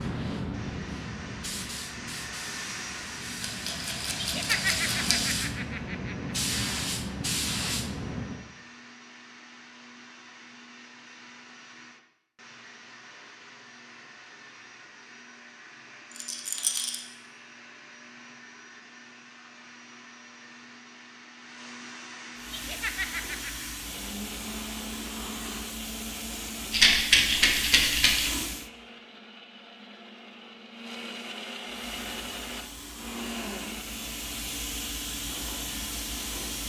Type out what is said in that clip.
(no speech)